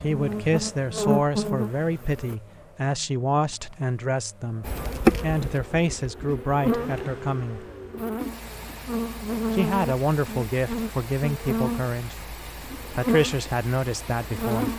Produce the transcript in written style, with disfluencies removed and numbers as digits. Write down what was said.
He would kiss their sores for very pity as she washed and dressed them, and their faces grew bright at her coming. She had a wonderful gift for giving people courage. Patricius had noticed that before.